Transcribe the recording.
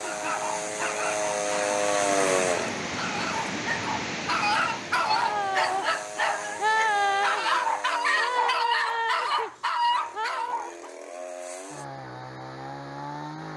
(no speech)